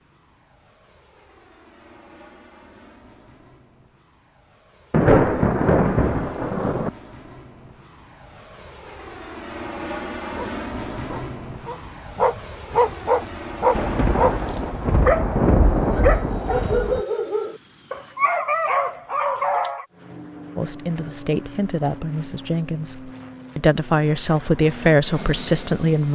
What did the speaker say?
Into the state hinted at by Mrs. Jenkins. Identify yourself with the affair so persistently involved